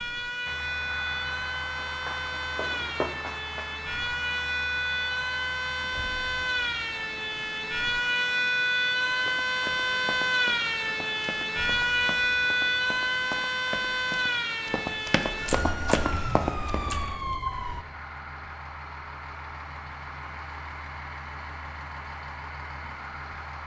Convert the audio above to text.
(no speech)